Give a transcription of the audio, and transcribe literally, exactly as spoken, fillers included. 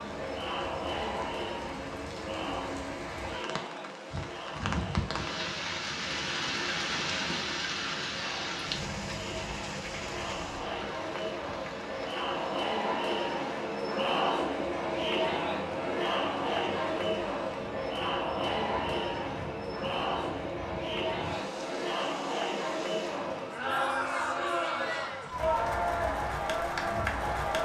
(no speech)